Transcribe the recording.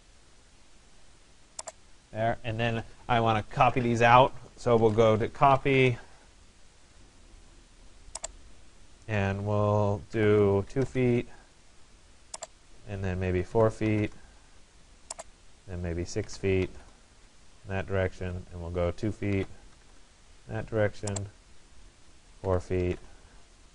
There, and then I want to copy these out, so we'll go to copy, and we'll do 2 feet, and then maybe 4 feet, then maybe 6 feet in that direction, and we'll go 2 feet in that direction, 4 feet,